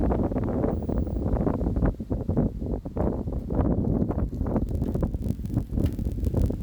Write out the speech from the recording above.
(no speech)